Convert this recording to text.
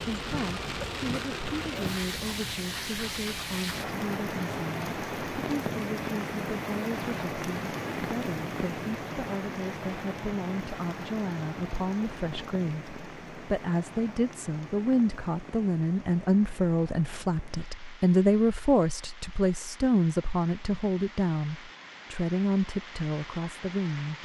In fact, he had repeatedly made overtures to her great aunt to be reconciled, but these overtures had been always rejected, rather than each the articles that had belonged to Aunt Joanna upon the fresh grave. But as they did so, the wind caught the linen and unfurled and flapped it, and they were forced to place stones upon it to hold it down. Treading on tiptoe across the room,